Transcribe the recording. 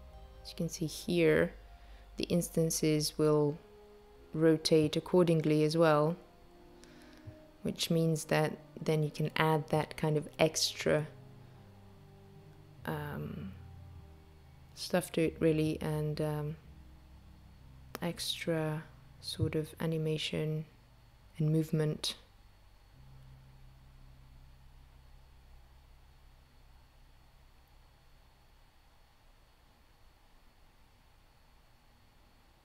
As you can see here, the instances will rotate accordingly as well, which means that then you can add that kind of extra stuff to it really, and extra sort of animation and movement.